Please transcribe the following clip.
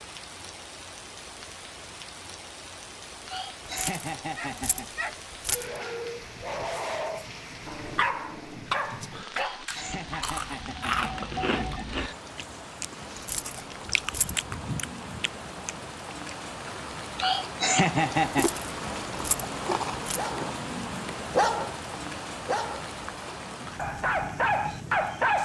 (no speech)